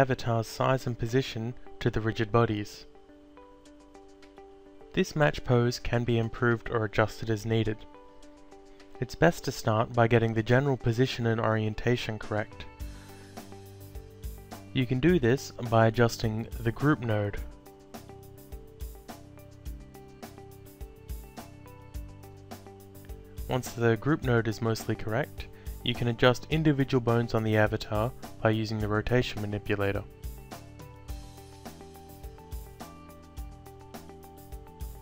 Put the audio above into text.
avatar's size and position to the rigid bodies. This match pose can be improved or adjusted as needed. It's best to start by getting the general position and orientation correct. You can do this by adjusting the group node. Once the group node is mostly correct, you can adjust individual bones on the avatar by using the rotation manipulator.